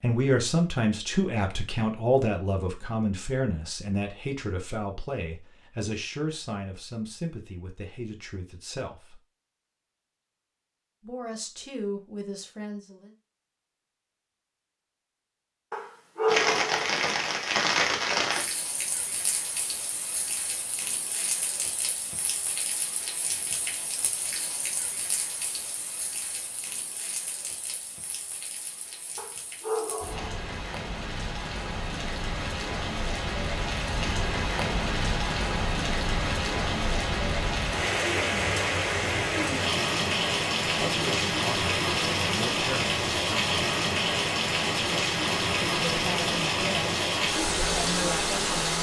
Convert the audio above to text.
And we are sometimes too apt to count all that love of common fairness and that hatred of foul play as a sure sign of some sympathy with the hated truth itself. Boris, too, with his friends.